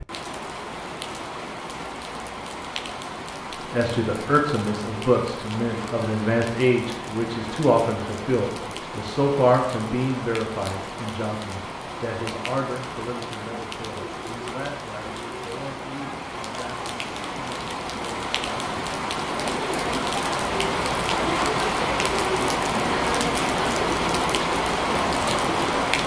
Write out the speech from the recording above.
As to the irksomeness of books to men of an advanced age, which is too often fulfilled, is so far from being verified in Johnson that his ardor for literature never failed. These last writers